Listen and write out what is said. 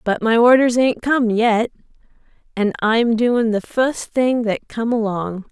but my orders ain't come yet, and I'm doing the first thing that come along.